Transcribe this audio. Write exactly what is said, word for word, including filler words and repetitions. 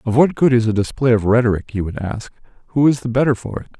Of what good is a display of rhetoric, you would ask? Who is the better for it?